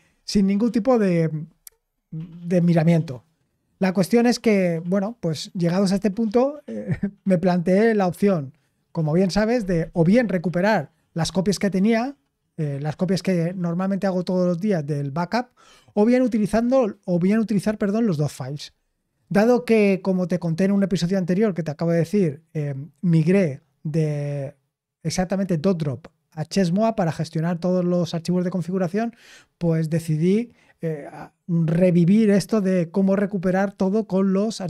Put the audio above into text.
sin ningún tipo de miramiento. La cuestión es que, bueno, pues llegados a este punto, me planteé la opción, como bien sabes, de o bien recuperar las copias que tenía, las copias que normalmente hago todos los días del backup, o bien utilizar los dos files. Dado que, como te conté en un episodio anterior que te acabo de decir, migré de exactamente .drop a Chessmoa para gestionar todos los archivos de configuración, pues decidí revivir esto de cómo recuperar todo con los